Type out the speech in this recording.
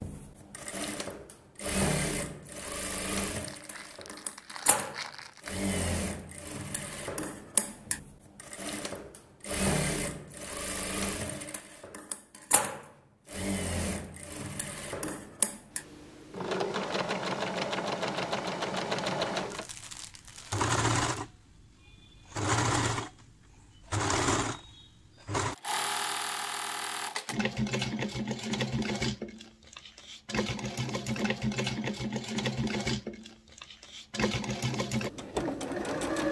(no speech)